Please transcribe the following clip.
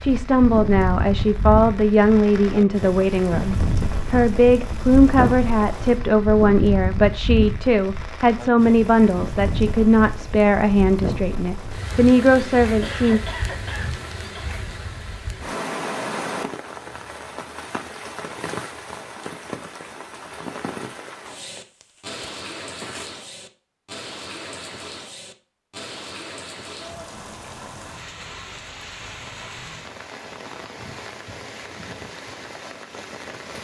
She stumbled now as she followed the young lady into the waiting room. Her big, plume-covered hat tipped over one ear, but she, too, had so many bundles that she could not spare a hand to straighten it. The Negro servant seemed...